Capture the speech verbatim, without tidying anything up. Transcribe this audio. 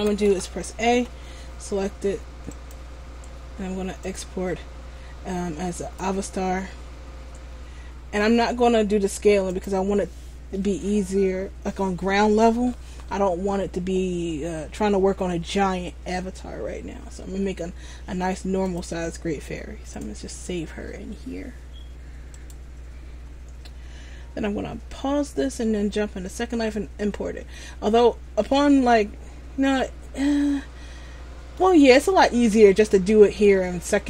I'm going to do is press A, select it, and I'm going to export um, as an Avastar. And I'm not going to do the scaling because I want it to be easier, like on ground level. I don't want it to be uh, trying to work on a giant avatar right now. So I'm going to make a, a nice normal size Great Fairy. So I'm going to just save her in here. Then I'm going to pause this and then jump into Second Life and import it. Although upon like, no, uh, well yeah, it's a lot easier just to do it here in Second